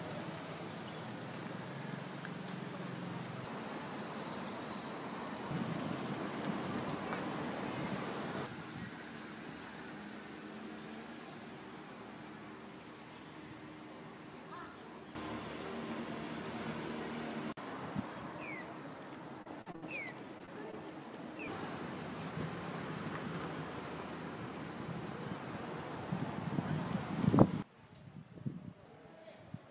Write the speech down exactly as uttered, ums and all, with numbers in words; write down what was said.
(no speech)